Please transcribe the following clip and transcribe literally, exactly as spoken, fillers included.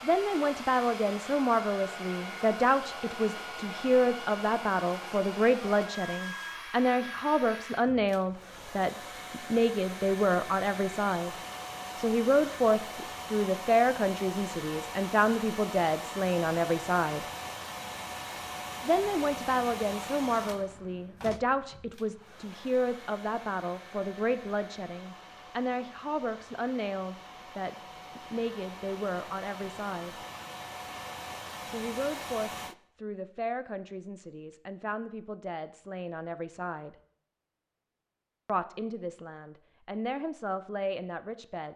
Then they went to battle again so marvelously that doubt it was to hear of that battle for the great bloodshedding, and their hauberks unnailed, that naked they were on every side. So he rode forth through the fair countries and cities, and found the people dead, slain on every side. Then they went to battle again so marvelously that doubt it was to hear of that battle for the great bloodshedding, and their hauberks unnailed, that naked they were on every side. So he rode forth through the fair countries and cities, and found the people dead, slain on every side. Brought into this land, and there himself lay in that rich bed,